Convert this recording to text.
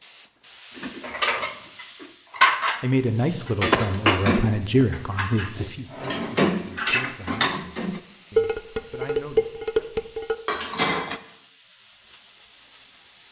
I made a nice little sum over a panegyric on his deceit. But I noticed